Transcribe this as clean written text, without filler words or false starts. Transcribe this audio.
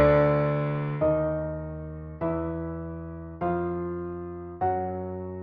(no speech)